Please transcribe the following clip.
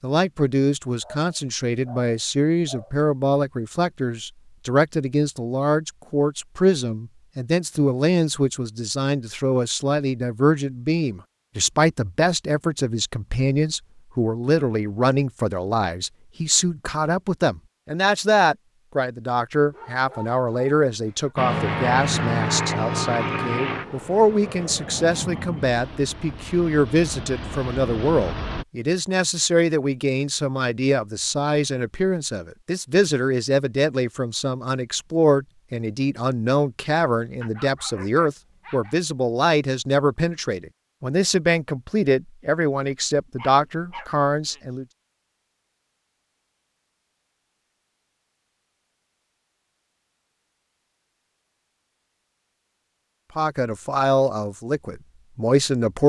The light produced was concentrated by a series of parabolic reflectors directed against a large quartz prism and thence through a lens which was designed to throw a slightly divergent beam. Despite the best efforts of his companions, who were literally running for their lives, he soon caught up with them. "And that's that," cried the doctor half an hour later as they took off their gas masks outside the cave. "Before we can successfully combat this peculiar visitant from another world, it is necessary that we gain some idea of the size and appearance of it. This visitor is evidently from some unexplored and indeed unknown cavern in the depths of the earth where visible light has never penetrated." When this had been completed, everyone except the doctor, Carnes, and Lieutenant pocket a phial of liquid, moistened a